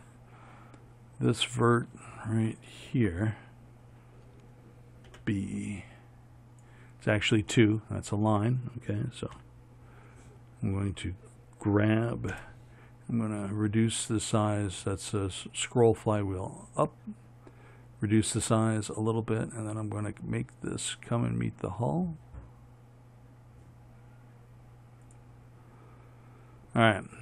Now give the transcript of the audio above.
this vert right here be, it's actually 2, that's a line, okay, so I'm going to grab, I'm going to reduce the size, that's a scroll flywheel up, reduce the size a little bit, and then I'm going to make this come and meet the hull. Alright.